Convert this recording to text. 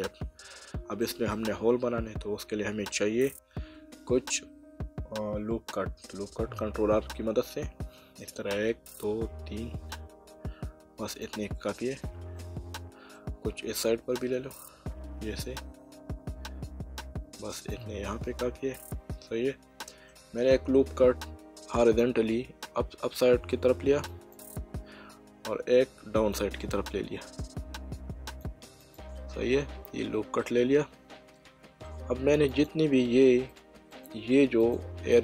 अब इसमें हमने होल बनाने, तो उसके लिए हमें चाहिए कुछ लूप कट कंट्रोलर की मदद से इस तरह 1 2 3 बस इतने काफ़ी है। कुछ इस साइड पर भी ले लो जैसे, बस इतने यहाँ पे काफ़ी है। सही है। मैंने एक loop cut horizontally up side की तरफ लिया और एक डाउन साइड की तरफ ले लिया। सही है, ये लूप कट ले लिया। अब मैंने जितनी भी ये जो